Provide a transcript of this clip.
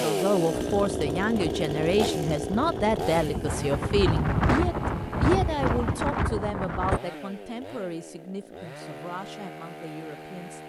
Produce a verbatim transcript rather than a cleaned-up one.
Although, of course, the younger generation has not that delicacy of feeling, yet, yet I will talk to them about the contemporary significance of Russia among the Europeans